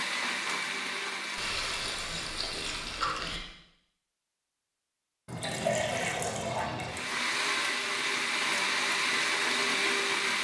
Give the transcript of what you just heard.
(no speech)